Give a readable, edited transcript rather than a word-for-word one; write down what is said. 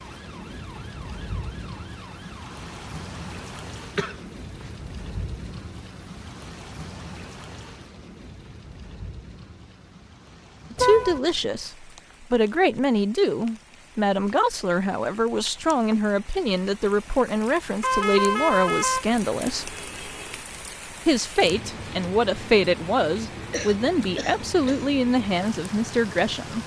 Too delicious, but a great many do. Madame Goesler, however, was strong in her opinion that the report in reference to Lady Laura was scandalous. His fate, and what a fate it was, would then be absolutely in the hands of Mr. Gresham.